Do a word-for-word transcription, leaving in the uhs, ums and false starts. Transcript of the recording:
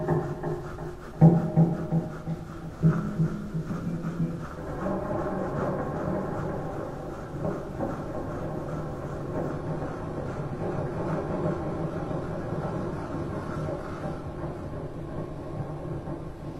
(no speech)